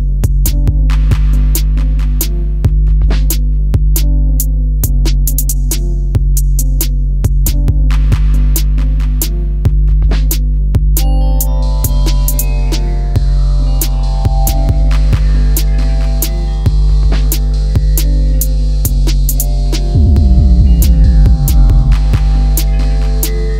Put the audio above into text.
(no speech)